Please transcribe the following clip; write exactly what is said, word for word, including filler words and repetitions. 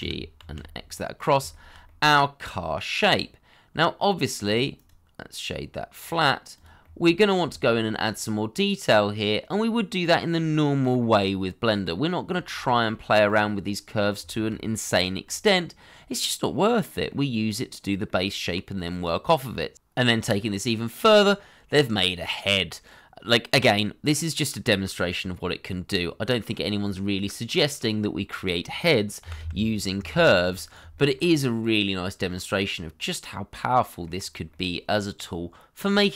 G and X that across our car shape. Now obviously, let's shade that flat. We're going to want to go in and add some more detail here, and we would do that in the normal way with Blender. We're not going to try and play around with these curves to an insane extent. It's just not worth it. We use it to do the base shape and then work off of it. And then taking this even further, they've made a head. Like, again, this is just a demonstration of what it can do. I don't think anyone's really suggesting that we create heads using curves, but it is a really nice demonstration of just how powerful this could be as a tool for making